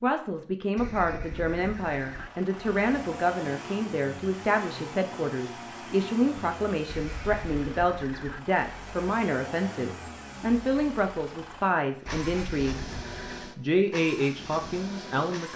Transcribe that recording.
Brussels became a part of the German Empire, and a tyrannical governor came there to establish his headquarters, issuing proclamations threatening the Belgians with death for minor offenses, and filling Brussels with spies and intrigue. J. A. H. Hawkins, Alan